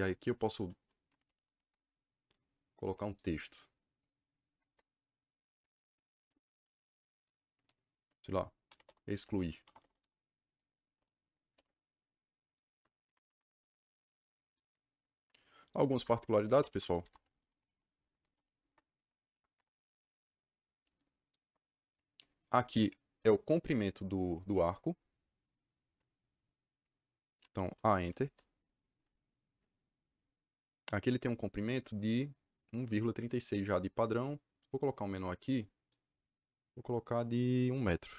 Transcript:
E aí aqui eu posso colocar um texto. Sei lá, excluir. Algumas particularidades, pessoal. Aqui é o comprimento do arco. Então, Enter. Aqui ele tem um comprimento de 1,36 já de padrão. Vou colocar um menor aqui. Vou colocar de 1 metro.